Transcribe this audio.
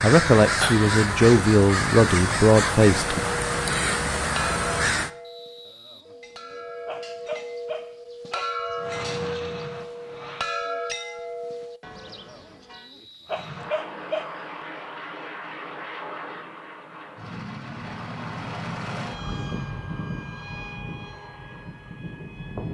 I recollect she was a jovial, ruddy, broad-faced.